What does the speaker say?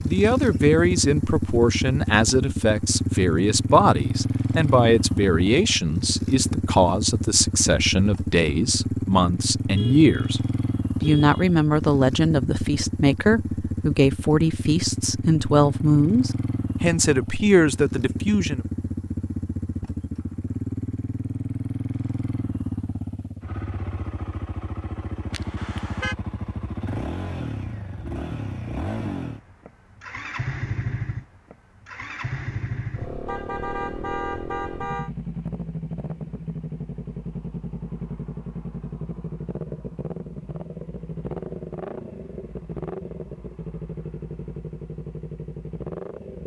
The other varies in proportion as it affects various bodies, and by its variations is the cause of the succession of days, months, and years. Do you not remember the legend of the feast maker, who gave 40 feasts in 12 moons? Hence it appears that the diffusion